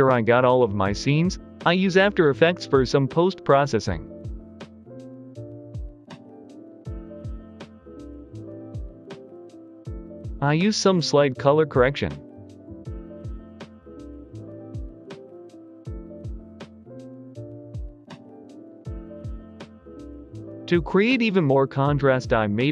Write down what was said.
After I got all of my scenes, I use After Effects for some post-processing. I use some slight color correction. To create even more contrast, I made